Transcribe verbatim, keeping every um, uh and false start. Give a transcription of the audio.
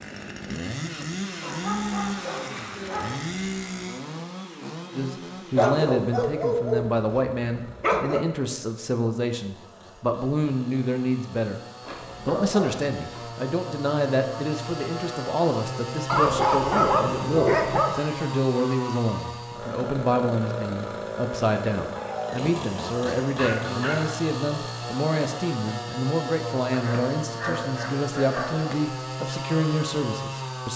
whose, whose land had been taken from them by the white man in the interests of civilization. But Balloon knew their needs better. Don't misunderstand me. I don't deny that it is for the interest of all of us that this bill should go through, and it will. Senator Dilworthy was alone, an open Bible in his hand, upside down. I meet them, sir, every day, and the more I see of them, the more I esteem them, and the more grateful I am that our institutions give us the opportunity of securing their services.